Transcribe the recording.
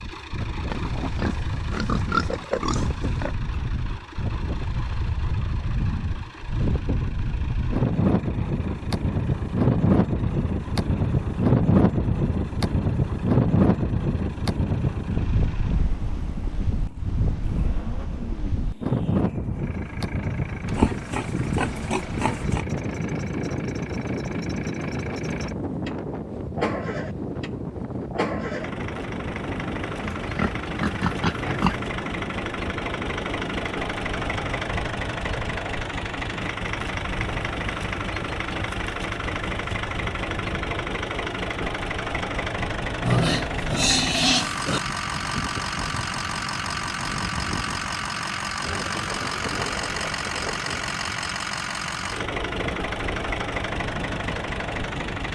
(no speech)